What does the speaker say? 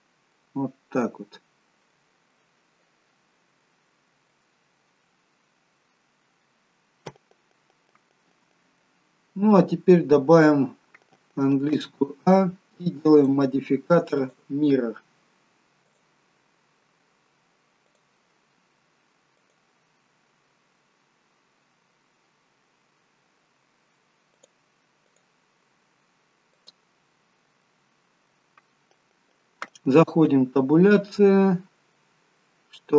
Вот так вот. Ну а теперь добавим английскую А и делаем модификатор Mirror. Заходим в табуляция,